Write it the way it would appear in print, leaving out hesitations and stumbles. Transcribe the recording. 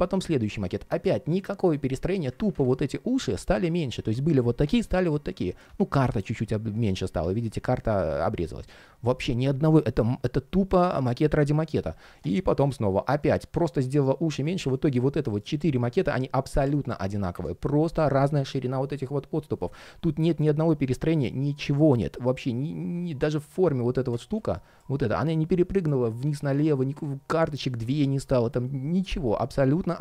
Потом следующий макет. Опять никакого перестроения, тупо вот эти уши стали меньше. То есть были вот такие, стали вот такие. Ну, карта чуть-чуть меньше стала. Видите, карта обрезалась. Вообще ни одного, это тупо макет ради макета. И потом снова опять просто сделала уши меньше. В итоге вот это вот 4 макета, они абсолютно одинаковые. Просто разная ширина вот этих вот отступов. Тут нет ни одного перестроения, ничего нет. Вообще, даже в форме вот эта вот штука, вот эта, она не перепрыгнула вниз налево, карточек 2 не стало, там ничего, абсолютно